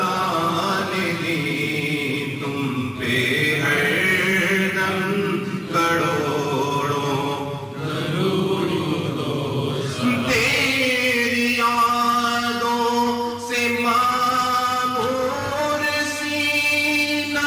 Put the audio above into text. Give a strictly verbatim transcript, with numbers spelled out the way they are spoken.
(no speech)